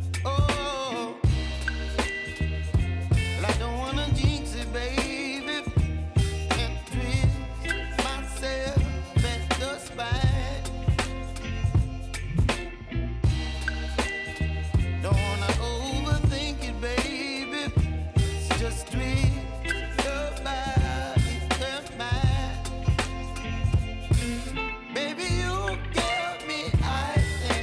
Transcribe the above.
Oh, well, I don't wanna jinx it, baby, and twist myself at the spine. Don't wanna overthink it, baby. It's just twist your body and mine. Baby, you get